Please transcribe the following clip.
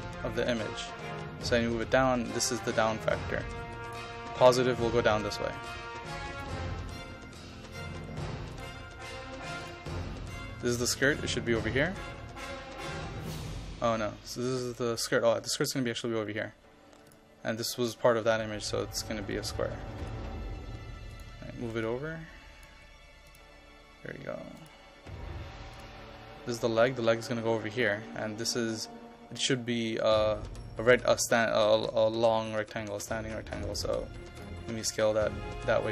of the image. So I move it down, this is the down factor. Positive will go down this way. This is the skirt, it should be over here. Oh no, so this is the skirt. Oh, the skirt's going to actually be over here. And this was part of that image, so it's going to be a square. Right, move it over. There you go. This is the leg is going to go over here. And this is, it should be a long rectangle, a standing rectangle. So let me scale that way.